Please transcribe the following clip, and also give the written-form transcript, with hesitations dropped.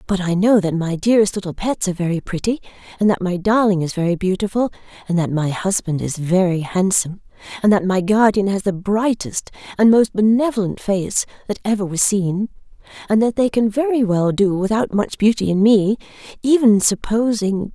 But I know that my dearest little pets are very pretty, and that my darling is very beautiful, and that my husband is very handsome, and that my guardian has the brightest and most benevolent face that ever was seen, and that they can very well do without much beauty in me, even supposing